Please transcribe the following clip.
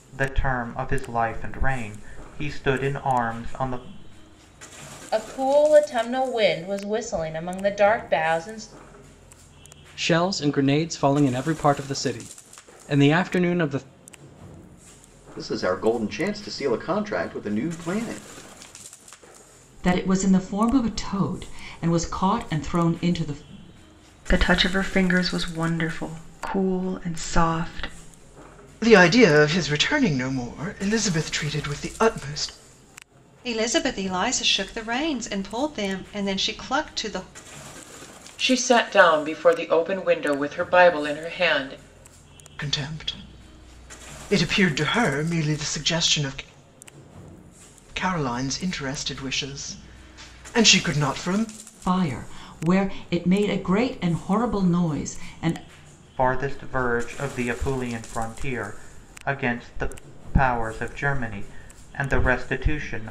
the term of his life and reign. He stood in arms on the... A cool autumnal wind was whistling among the dark boughs and... Shells and grenades falling in every part of the city. In the afternoon of the... This is our golden chance to seal a contract with a new planet. That it was in the form of a toad, and was caught and thrown into the... The touch of her fingers was wonderful, cool and soft. The idea of his returning no more, Elizabeth treated with the utmost... Elizabeth Eliza shook the reins and pulled them, and then she clucked to the... She sat down before the open window with her Bible in her hand. Contempt. It appeared to her merely the suggestion of Caroline's interested wishes, and she could not from... Fire, where it made a great and horrible noise, and... Farthest verge of the Apulian frontier, against the powers of Germany, and the restitution